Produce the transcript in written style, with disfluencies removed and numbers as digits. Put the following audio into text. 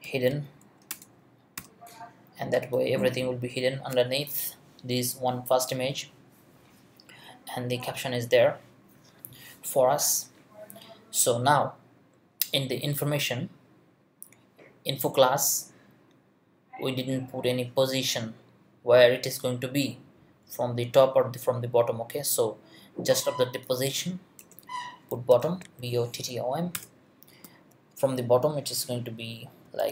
hidden, and that way everything will be hidden underneath this one first image, and the caption is there for us. So now in the information info class, we didn't put any position where it is going to be, from the top or from the bottom. Okay, so just of the position, put bottom, BOTTOM. From the bottom it is going to be like